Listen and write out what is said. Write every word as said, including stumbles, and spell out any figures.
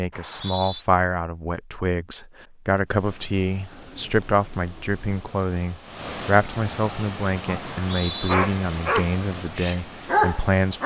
Make a small fire out of wet twigs. Got a cup of tea, stripped off my dripping clothing, wrapped myself in a blanket, and lay brooding on the gains of the day and plans for